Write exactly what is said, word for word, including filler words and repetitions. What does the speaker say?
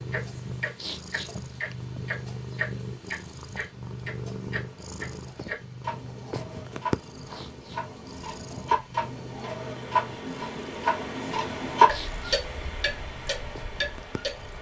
(no speech)